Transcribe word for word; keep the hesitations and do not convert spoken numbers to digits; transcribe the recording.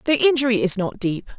The injury is not deep,